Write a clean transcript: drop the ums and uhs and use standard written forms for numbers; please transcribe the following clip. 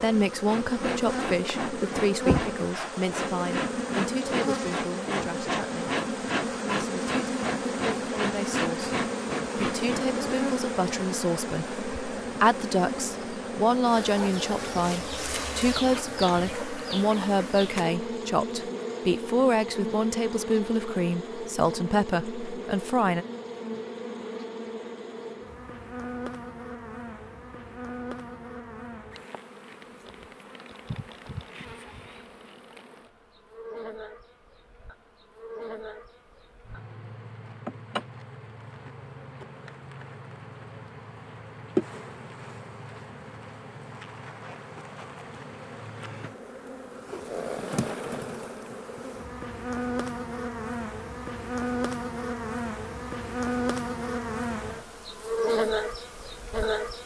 Then mix 1 cup of chopped fish with 3 sweet pickles, minced fine, and 2 tablespoonfuls of draft chutney. Mix with 2 tablespoonfuls of hollandaise sauce. Put 2 tablespoonfuls of butter in the saucepan. Add the ducks, 1 large onion chopped fine, 2 cloves of garlic, and 1 herb bouquet chopped. Beat 4 eggs with 1 tablespoonful of cream, salt and pepper, and fry it.